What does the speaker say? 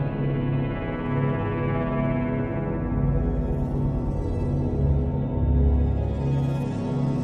(no speech)